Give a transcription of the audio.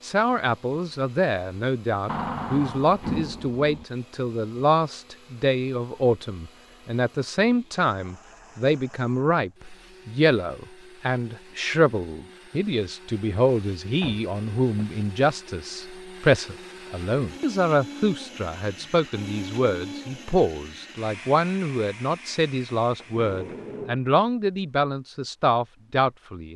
Sour apples are there, no doubt, whose lot is to wait until the last day of autumn, and at the same time they become ripe, yellow, and shriveled. Hideous to behold is he on whom injustice presseth alone. As Zarathustra had spoken these words, he paused, like one who had not said his last word, and long did he balance the staff doubtfully